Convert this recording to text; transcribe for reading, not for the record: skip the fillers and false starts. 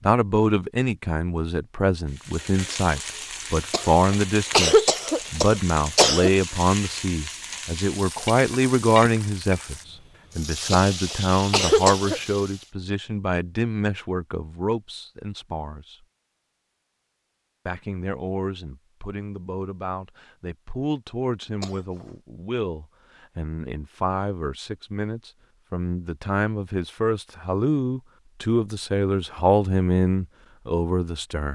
Not a boat of any kind was at present within sight, but far in the distance Budmouth lay upon the sea, as it were quietly regarding his efforts. And beside the town the harbor showed its position by a dim meshwork of ropes and spars. Backing their oars and putting the boat about, they pulled towards him with a will, and in 5 or 6 minutes from the time of his first halloo, 2 of the sailors hauled him in over the stern.